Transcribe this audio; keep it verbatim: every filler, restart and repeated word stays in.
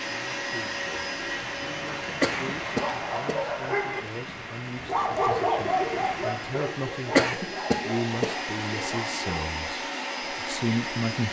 Yes, and I think too, our local heroes unreached civilization and a tale of Nottingham. We must be Missus Soames. See you, Mikey.